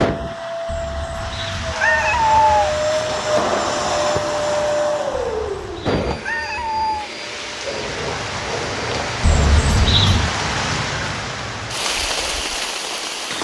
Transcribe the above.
(no speech)